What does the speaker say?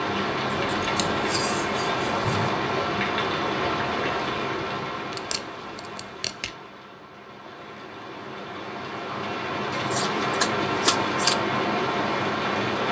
(no speech)